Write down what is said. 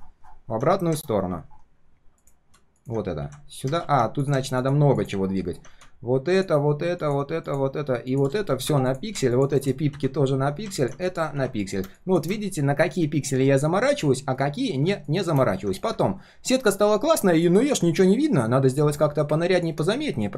В обратную сторону. Вот это. Сюда. А, тут, значит, надо много чего двигать. Вот это, вот это, вот это, вот это. И вот это все на пиксель. Вот эти пипки тоже на пиксель. Это на пиксель. Ну вот видите, на какие пиксели я заморачиваюсь, а какие не заморачиваюсь. Потом. Сетка стала классная, но ешь, ничего не видно. Надо сделать как-то понаряднее, позаметнее.